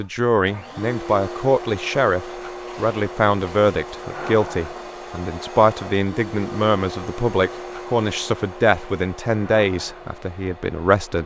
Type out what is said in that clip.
The jury, named by a courtly sheriff, readily found a verdict of guilty, and in spite of the indignant murmurs of the public, Cornish suffered death within 10 days after he had been arrested.